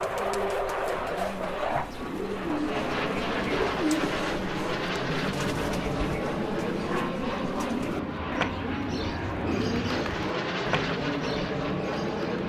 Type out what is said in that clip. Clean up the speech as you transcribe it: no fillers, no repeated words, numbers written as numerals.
(no speech)